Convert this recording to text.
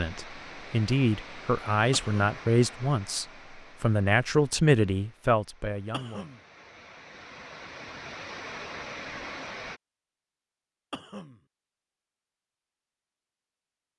Indeed, her eyes were not raised once, from the natural timidity felt by a young woman.